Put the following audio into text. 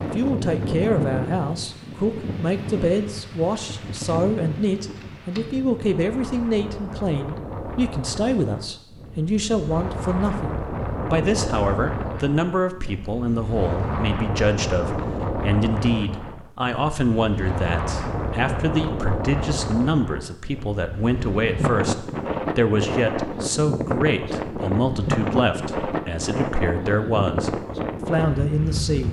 If you will take care of our house, cook, make the beds, wash, sew and knit, and if you will keep everything neat and clean, you can stay with us, and you shall want for nothing. By this, however, the number of people in the hall may be judged of, and indeed, I often wondered that, after the prodigious numbers of people that went away at first, there was yet so great a multitude left, as it appeared there was. Flounder in the sea.